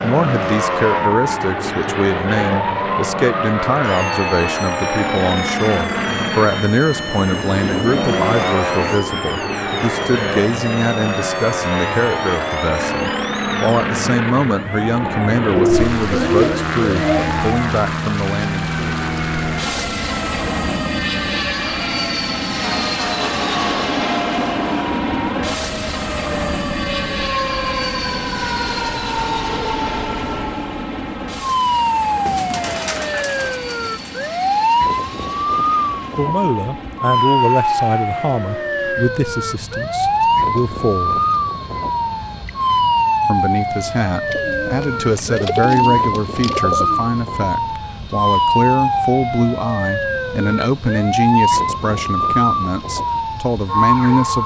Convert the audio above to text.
Nor had these characteristics, which we have named, escaped entire observation of the people on shore, for at the nearest point of land a group of idlers were visible, who stood gazing at and discussing the character of the vessel, while at the same moment her young commander was seen with his boat's crew pulling back from the landing field. Cormola and all the left side of the Hamar, with this assistance, will fall. From beneath his hat, added to a set of very regular features of fine effect, while a clear, full blue eye, and an open, ingenious expression of countenance, told of manliness of